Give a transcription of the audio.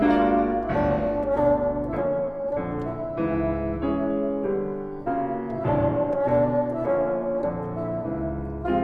(no speech)